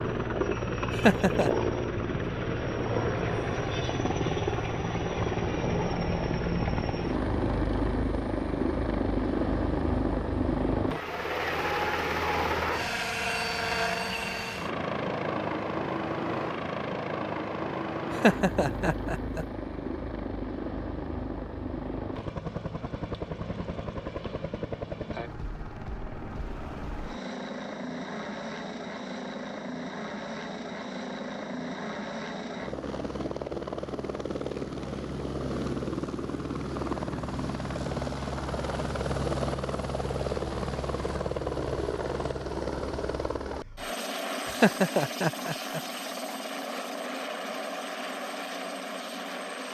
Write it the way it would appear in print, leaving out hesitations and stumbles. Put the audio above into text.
(no speech)